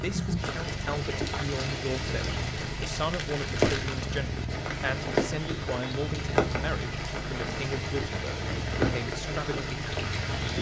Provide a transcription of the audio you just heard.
This was Count Albert Guillaume d'Orthez, the son of one of Napoleon's generals, and descended by a Morgentaler marriage from the King of Württemberg, who became extravagantly happy.